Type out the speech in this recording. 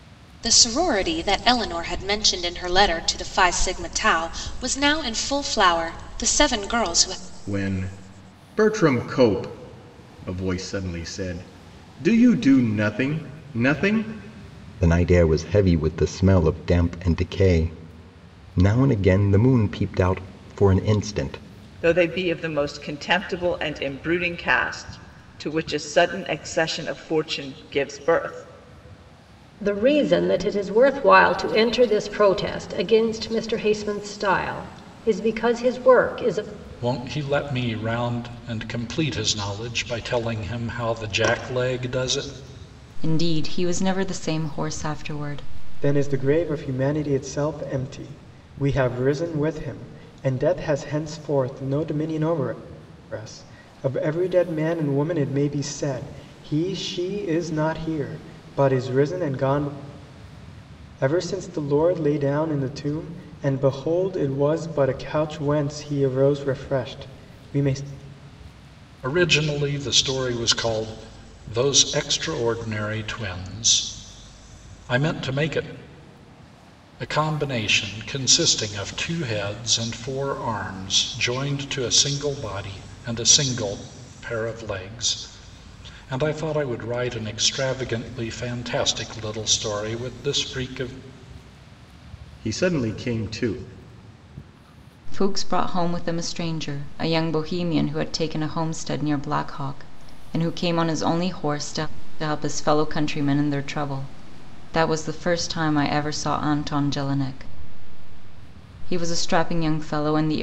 The sorority that Eleanor had mentioned in her letter to the Phi Sigma Tau was now in full flower. The 7 girls who... When Bertram Cope, a voice suddenly said, "Do you do nothing? Nothing?" The night air was heavy with the smell of damp and decay. Now and again the moon peeped out for an instant. Though they be of the most contemptible and imbrooding caste, to which a sudden accession of fortune gives birth. The reason that it is worthwhile to enter this protest against Mr. Haseman's style is because his work is a... Won't he let me round and complete his knowledge by telling him how the jackleg does it? Indeed, he was never the same horse afterward. Then is the grave of humanity itself empty. We have risen with him, and death has henceforth no dominion over us. Of every dead man and woman it may be said, he, she is not here, but is risen and gone. Ever since the Lord lay down in the tomb, and behold, it was but a couch whence he arose refreshed. We may... Originally, the story was called Those Extraordinary Twins. I meant to make it a combination consisting of 2 heads and 4 arms joined to a single body and a single pair of legs. And I thought I would write an extravagantly fantastic little story with this freak of... He suddenly came to. Fuchs brought home with him a stranger, a young bohemian who had taken a homestead near Black Hawk, and who came on his only horse to help his fellow countrymen in their trouble. That was the first time I ever saw Anton Jelinek. He was a strapping young fellow in the